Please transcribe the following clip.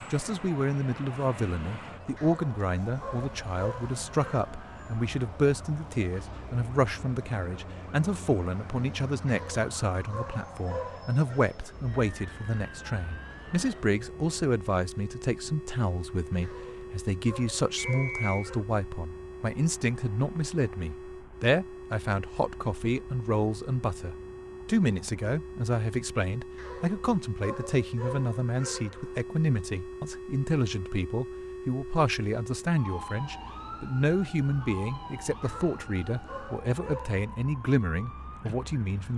Just as we were in the middle of our villainy, the organ grinder or the child would have struck up, and we should have burst into tears and have rushed from the carriage, and have fallen upon each other's necks outside on the platform, and have wept and waited for the next train. Mrs. Briggs also advised me to take some towels with me, as they give you such small towels to wipe on. My instinct had not misled me. There I found hot coffee and rolls and butter. 2 minutes ago, as I have explained, I could contemplate the taking of another man's seat with equanimity. Not intelligent people who will partially understand your French, but no human being except the thought reader will ever obtain any glimmering of what you mean from